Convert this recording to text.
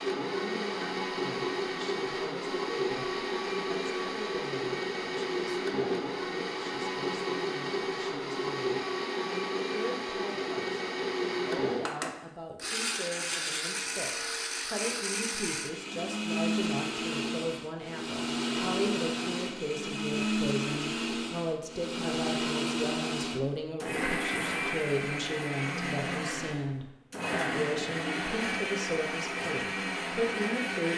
About 2/3 of an inch thick. Cut it into pieces just large enough to enclose one apple. I'll leave it a clear case of your poison. While I'd stick my life in its younglings floating over the pictures she carried when she went to that new sand. That ocean, pink to the surface, coat. Put in the fruit